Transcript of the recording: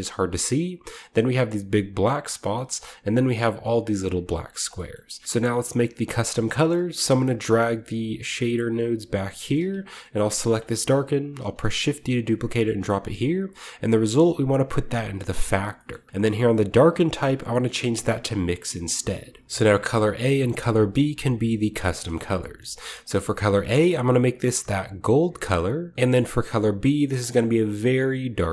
is hard to see. Then we have these big black spots, and then we have all these little black squares. So now let's make the custom colors. So I'm going to drag the shader nodes back here, and I'll select this darken. I'll press Shift D to duplicate it and drop it here. And the result, we want to put that into the factor. And then here on the darken type, I want to change that to mix instead. So now color A and color B can be the custom colors. So for color A, I'm going to make this that gold color. And then for color B, this is going to be a very dark